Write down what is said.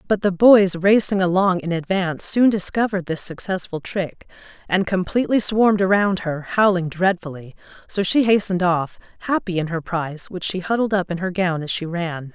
But the boys racing along in advance soon discovered this successful trick, and completely swarmed around her, howling dreadfully, so she hastened off, happy in her prize, which she huddled up in her gown as she ran.